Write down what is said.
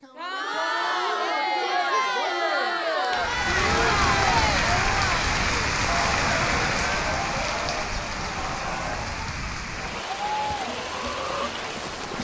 (no speech)